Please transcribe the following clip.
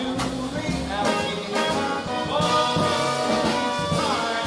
(no speech)